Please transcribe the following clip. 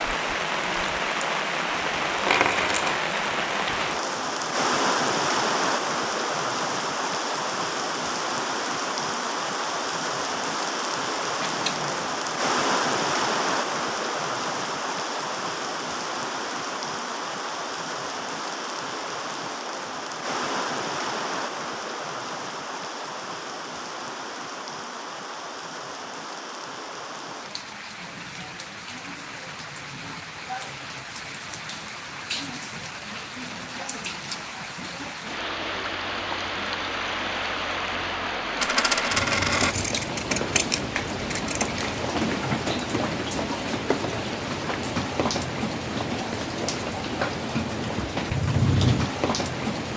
(no speech)